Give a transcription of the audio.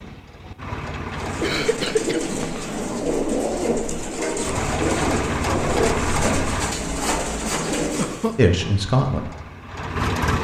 Fish in Scotland.